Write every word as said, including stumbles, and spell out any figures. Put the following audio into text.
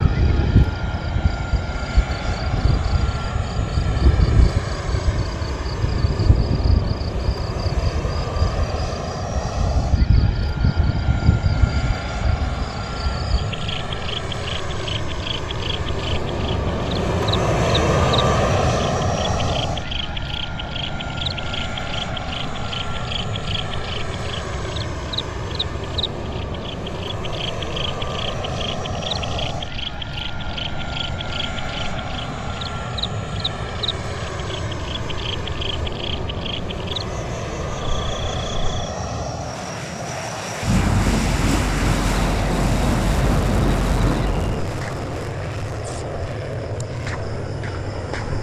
(no speech)